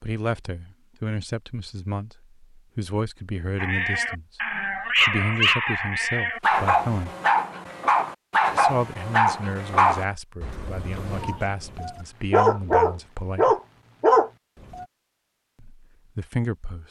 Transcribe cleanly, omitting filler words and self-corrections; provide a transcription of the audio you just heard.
But he left her to intercept Mrs. Munt, whose voice could be heard in the distance, to be intercepted himself by Helen. He saw that Helen's nerves were exasperated by the unlucky Bass business beyond the bounds of politeness. The finger post